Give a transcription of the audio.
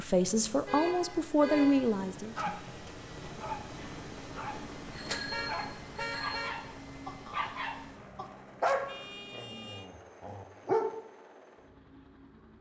faces for almost before they realized it.